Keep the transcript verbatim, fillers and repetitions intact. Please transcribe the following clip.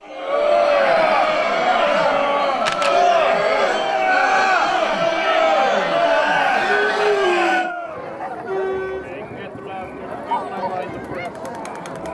(no speech)